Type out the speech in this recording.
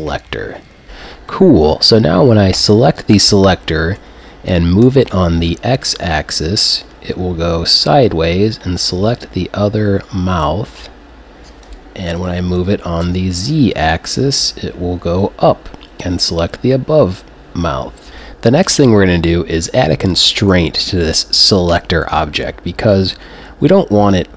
selector. Cool. So now when I select the selector and move it on the x-axis, it will go sideways and select the other mouth. And when I move it on the z-axis, it will go up and select the above mouth. The next thing we're going to do is add a constraint to this selector object, because we don't want it